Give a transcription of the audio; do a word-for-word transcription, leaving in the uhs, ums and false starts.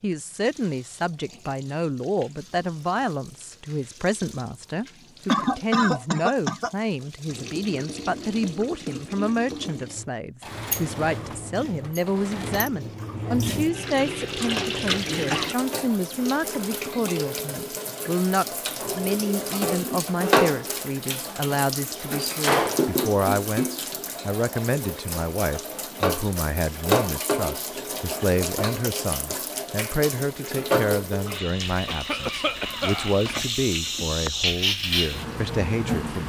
He is certainly subject by no law but that of violence to his present master, who pretends no claim to his obedience but that he bought him from a merchant of slaves, whose right to sell him never was examined. On Tuesday, September twenty-third, Johnson was remarkably cordial to me. Will not many even of my fairest readers allow this to be true? Before I went, I recommended to my wife, of whom I had no mistrust, the slave and her son, and prayed her to take care of them during my absence, which was to be for a whole year. Expressed a hatred for